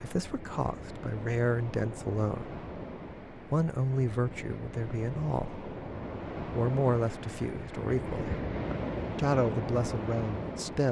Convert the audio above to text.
If this were caused by rare and dense alone, one only virtue would there be in all, or more or less diffused, or equally. Shadow of the blessed realm would still